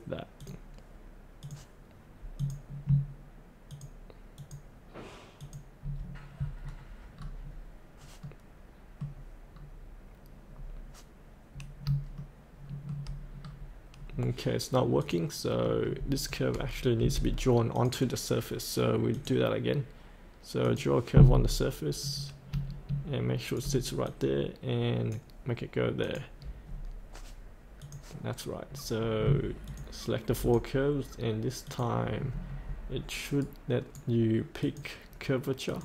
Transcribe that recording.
that. Okay, it's not working, so this curve actually needs to be drawn onto the surface. So we do that again. So draw a curve on the surface and make sure it sits right there and make it go there. That's right. So select the 4 curves, and this time it should let you pick curvature.